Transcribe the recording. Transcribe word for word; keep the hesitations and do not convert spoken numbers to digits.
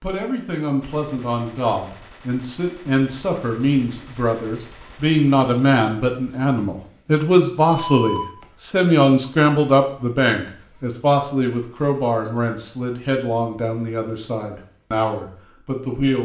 Put everything unpleasant on God, and, sit and suffer means, brothers, being not a man, but an animal. It was Vasily. Semyon scrambled up the bank, as Vasily with crowbar and wrench slid headlong down the other side. An hour, but the wheel